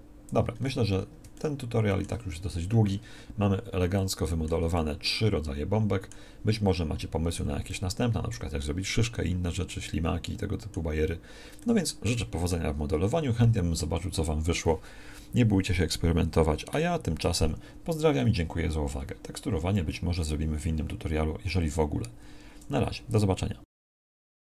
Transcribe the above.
Dobra, myślę, że ten tutorial i tak już jest dosyć długi. Mamy elegancko wymodelowane 3 rodzaje bombek. Być może macie pomysły na jakieś następne, na przykład jak zrobić szyszkę i inne rzeczy, ślimaki i tego typu bajery. No więc życzę powodzenia w modelowaniu, chętnie bym zobaczył, co Wam wyszło. Nie bójcie się eksperymentować, a ja tymczasem pozdrawiam i dziękuję za uwagę. Teksturowanie być może zrobimy w innym tutorialu, jeżeli w ogóle. Na razie, do zobaczenia.